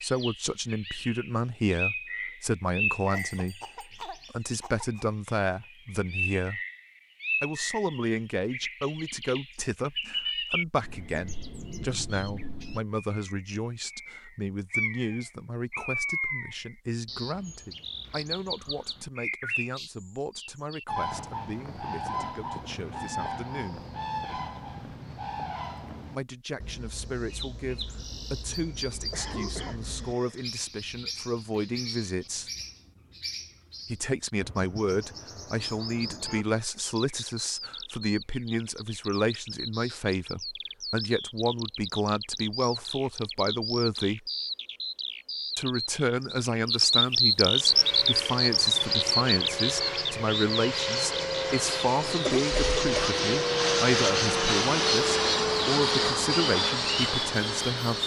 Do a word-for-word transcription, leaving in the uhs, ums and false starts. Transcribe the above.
So would such an impudent man hear, said my uncle Antony, and 'tis better done there than here. I will solemnly engage only to go thither and back again. Just now my mother has rejoiced me with the news that my requested permission is granted. I know not what to make of the answer brought to my request of being permitted to go to church this afternoon. My dejection of spirits will give a too just excuse on the score of indisposition for avoiding visits. He takes me at my word. I shall need to be less solicitous for the opinions of his relations in my favour, and yet one would be glad to be well thought of by the worthy. To return, as I understand he does, defiances for defiances to my relations is far from being a proof of me, either of his politeness or of the consideration he pretends to have